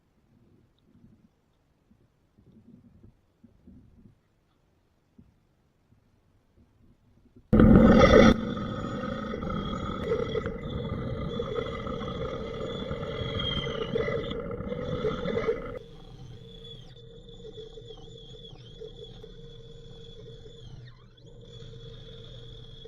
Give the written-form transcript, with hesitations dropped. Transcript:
(no speech)